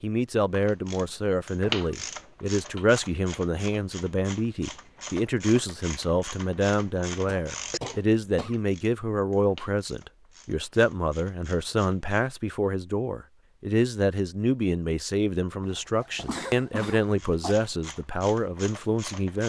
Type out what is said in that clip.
He meets Albert de Morcerf in Italy. It is to rescue him from the hands of the banditti. He introduces himself to Madame Danglars. It is that he may give her a royal present. Your stepmother and her son pass before his door. It is that his Nubian may save them from destruction, and evidently possesses the power of influencing events.